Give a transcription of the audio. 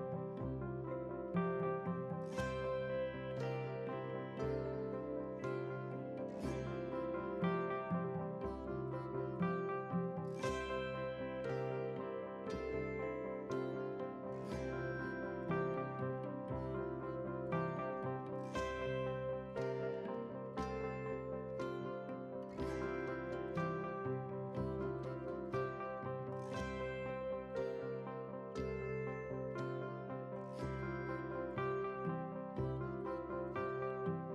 (no speech)